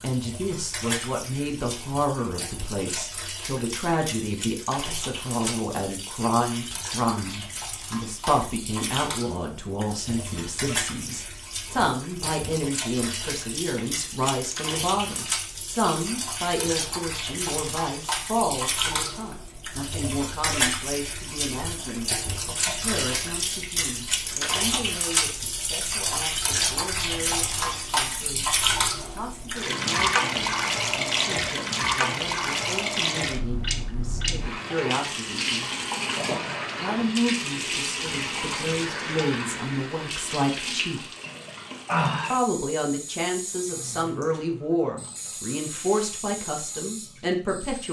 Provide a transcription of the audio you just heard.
And this was what made the horror of the place, till the tragedy of the opposite hollow added crime to crime, and the spot became outlawed to all sensitive citizens. Some, by energy and perseverance, rise from the bottom. Some, by ill fortune or vice, fall from the top. Nothing more commonplace to be imagined. Her not to do, but underlay with the special act of ordinary housekeepers, possible in a state of curiosity. How amusement disturbed the glazed blaze on the wax-like cheek. Probably on the chances of some early war, reinforced by custom and perpetuated